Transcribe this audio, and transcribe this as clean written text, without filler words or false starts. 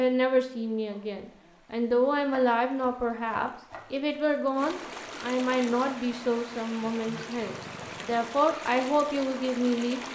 never see me again. And though I'm alive now, perhaps, if it were gone, I might not be so some moments hence. Therefore, I hope you will give me leave